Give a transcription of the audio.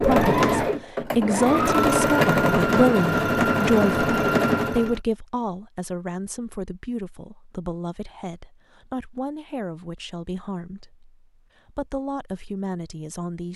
properties, exult to discover that willingly, joyfully, they would give all as a ransom for the beautiful, the beloved head, not one hair of which shall be harmed. But the lot of humanity is on these